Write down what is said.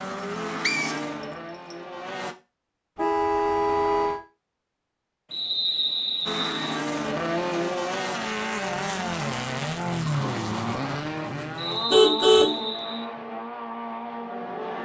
(no speech)